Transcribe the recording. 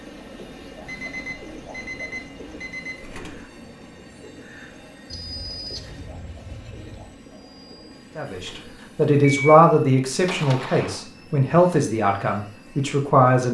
Established that it is rather the exceptional case when health is the outcome which requires an